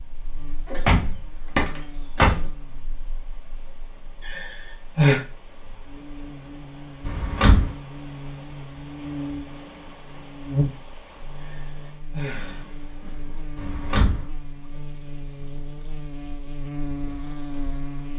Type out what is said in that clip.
(no speech)